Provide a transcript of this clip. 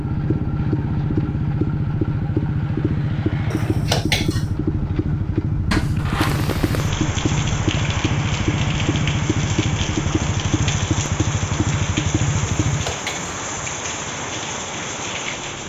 (no speech)